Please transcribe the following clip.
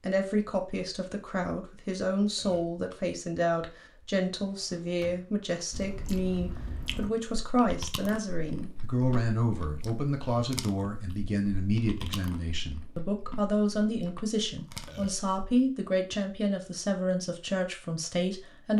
and every copyist of the crowd with his own soul that face endowed, gentle, severe, majestic, mean, but which was Christ, the Nazarene. The girl ran over, opened the closet door, and began an immediate examination. The book are those on the Inquisition, on Sarpi, the great champion of the severance of church from state, and